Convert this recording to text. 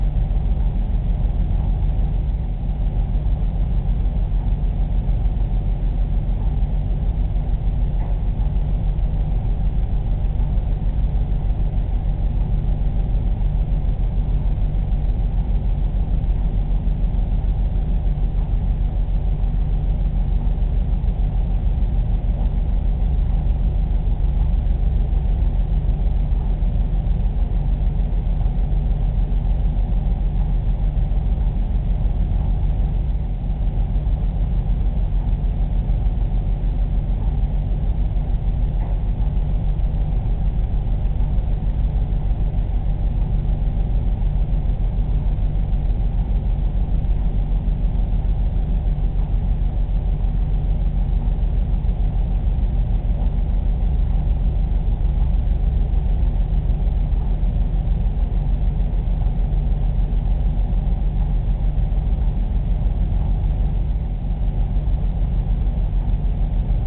(no speech)